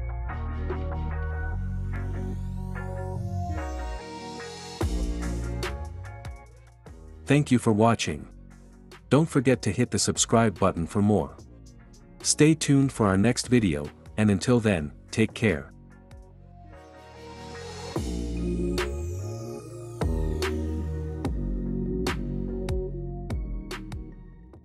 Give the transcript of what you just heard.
Thank you for watching. Don't forget to hit the subscribe button for more. Stay tuned for our next video, and until then, take care.